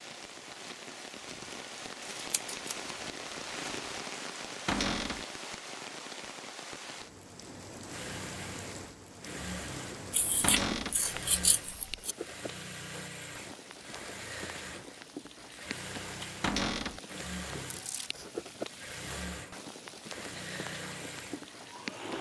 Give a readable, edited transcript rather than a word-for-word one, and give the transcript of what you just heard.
(no speech)